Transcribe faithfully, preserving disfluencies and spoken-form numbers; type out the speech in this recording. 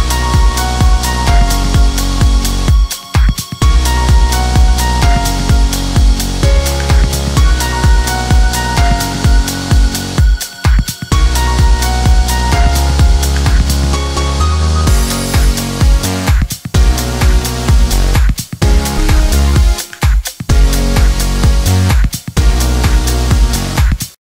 (no speech)